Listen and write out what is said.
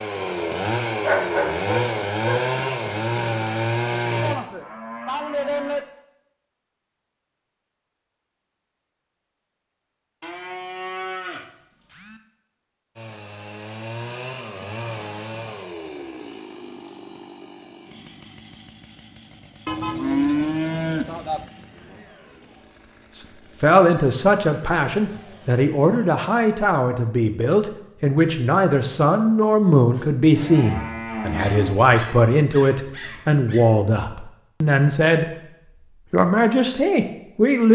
Fell into such a passion that he ordered a high tower to be built in which neither sun nor moon could be seen, and had his wife put into it and walled up, and said, "Your Majesty, we